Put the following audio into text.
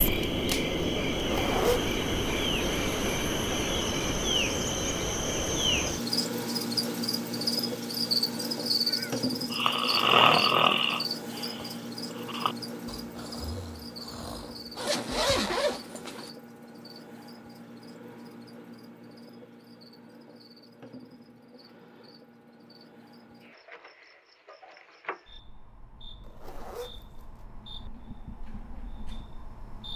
(no speech)